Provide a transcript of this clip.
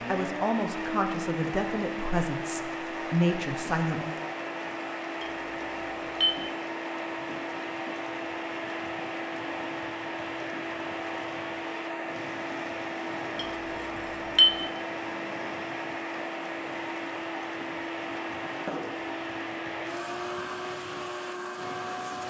I was almost conscious of a definite presence, nature silent.